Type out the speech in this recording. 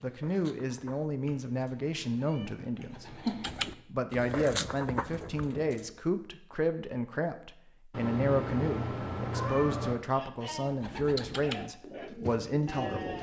The canoe is the only means of navigation known to the Indians. But the idea of spending 15 days cooped, cribbed, and cramped in a narrow canoe, exposed to a tropical sun and furious rains, was intolerable.